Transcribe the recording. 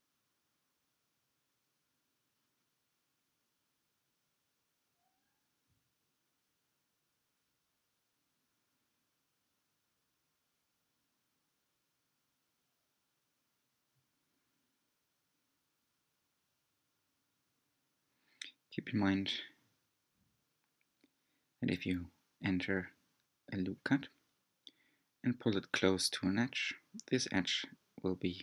Keep in mind that if you enter a loop cut and pull it close to an edge, this edge will be